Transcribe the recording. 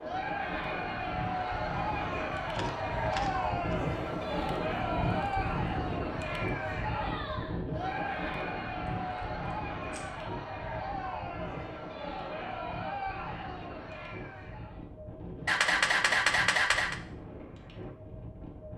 (no speech)